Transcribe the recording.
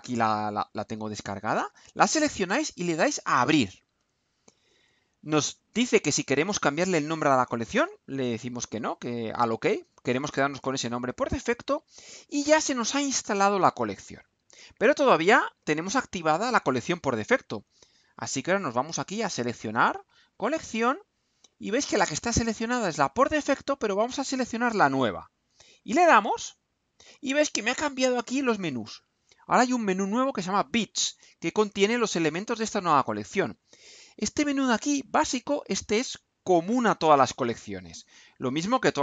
aquí la tengo descargada, la seleccionáis y le dais a abrir. Nos dice que si queremos cambiarle el nombre a la colección, le decimos que no, que al OK, queremos quedarnos con ese nombre por defecto y ya se nos ha instalado la colección. Pero todavía tenemos activada la colección por defecto. Así que ahora nos vamos aquí a seleccionar colección y veis que la que está seleccionada es la por defecto, pero vamos a seleccionar la nueva. Y le damos y veis que me ha cambiado aquí los menús. Ahora hay un menú nuevo que se llama Bits, que contiene los elementos de esta nueva colección. Este menú de aquí, básico, este es común a todas las colecciones. Lo mismo que